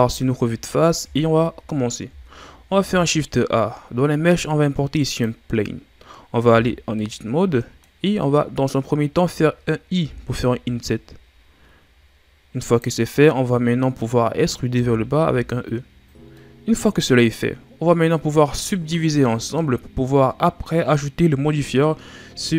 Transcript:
Alors c'est une revue de face et on va commencer. On va faire un Shift A. Dans les mèches, on va importer ici un plane. On va aller en Edit Mode et on va dans un premier temps faire un I pour faire un Inset. Une fois que c'est fait, on va maintenant pouvoir extruder vers le bas avec un E. Une fois que cela est fait, on va maintenant pouvoir subdiviser ensemble pour pouvoir après ajouter le modifier sur